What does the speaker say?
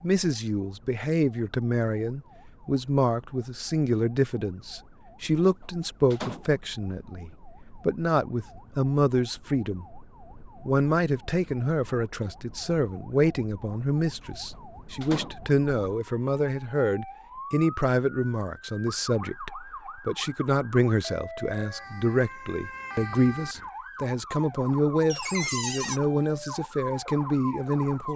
Mrs. Yule's behaviour to Marian was marked with singular diffidence. She looked and spoke affectionately, but not with a mother's freedom. One might have taken her for a trusted servant, waiting upon her mistress. She wished to know if her mother had heard any private remarks on this subject, but she could not bring herself to ask directly. "Grievous, there has come upon your way of thinking that no one else's affairs can be of any importance."